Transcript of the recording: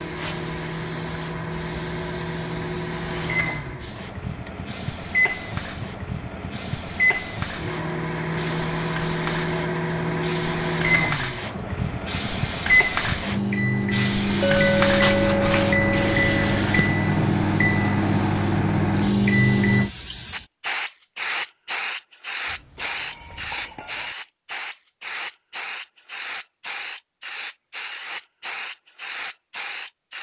(no speech)